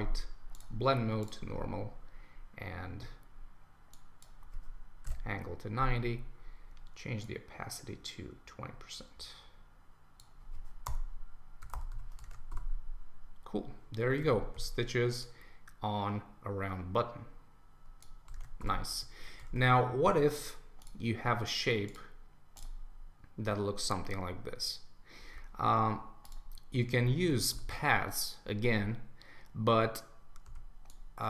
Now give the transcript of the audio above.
white, blend mode to normal, and angle to 90. Change the opacity to 20%. Cool, there you go, stitches on a round button. Nice. Now, what if you have a shape that looks something like this? You can use paths again, but